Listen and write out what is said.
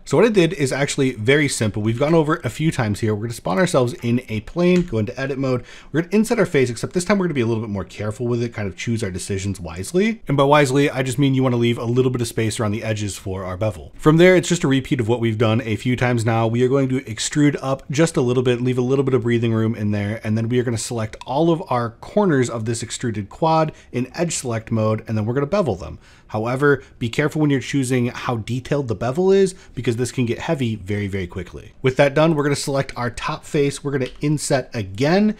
So what I did is actually very simple. We've gone over a few times here. We're going to spawn ourselves in a plane, go into edit mode. We're going to inset our face, except this time we're going to be a little bit more careful with it, kind of choose our decisions wisely. And by wisely, I just mean you want to leave a little bit of space around the edges for our bevel. From there, it's just a repeat of what we've done a few times now. We are going to extrude up just a little bit, leave a little bit of breathing room in there. And then we are going to select all of our corners of this extruded quad in edge select mode, and then we're going to bevel them. However, be careful when you're choosing how detailed the bevel is, because this can get heavy very, very quickly. With that done, we're going to select our top face. We're going to inset again,